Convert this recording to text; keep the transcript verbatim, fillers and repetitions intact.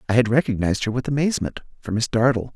I had recognized her with amazement for Miss Dartle.